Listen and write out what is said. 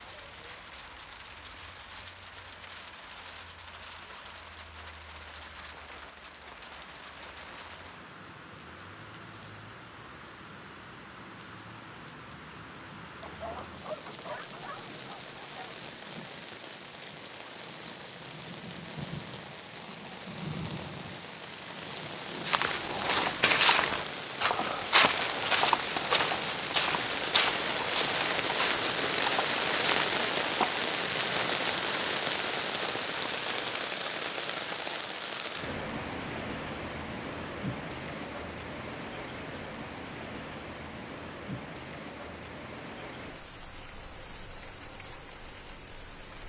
(no speech)